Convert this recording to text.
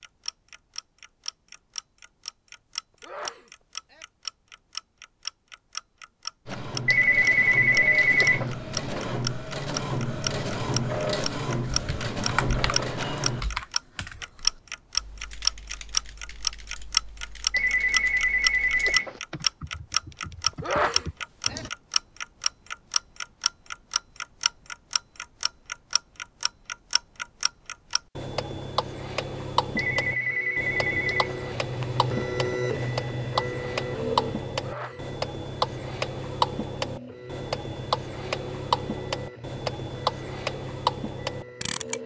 (no speech)